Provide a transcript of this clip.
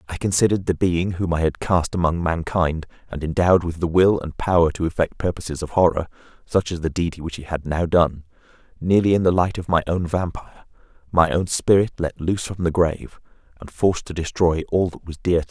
I considered the being whom I had cast among mankind, and endowed with the will and power to effect purposes of horror, such as the deed which he had now done, nearly in the light of my own vampire, my own spirit let loose from the grave, and forced to destroy all that was dear